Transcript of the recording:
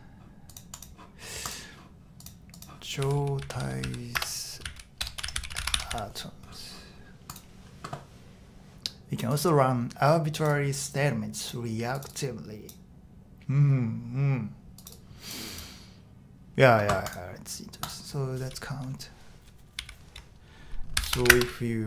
Jotai's atoms. We can also run arbitrary statements reactively. Yeah, let's see this. So let's count. So if you